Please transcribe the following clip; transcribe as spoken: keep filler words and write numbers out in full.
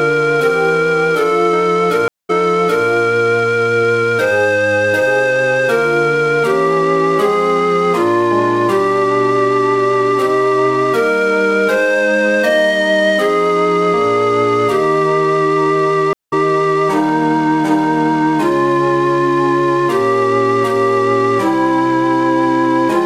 (no speech)